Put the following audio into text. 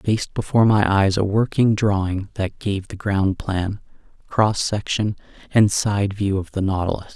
Placed before my eyes a working drawing that gave the ground plan, cross-section, and side view of the Nautilus.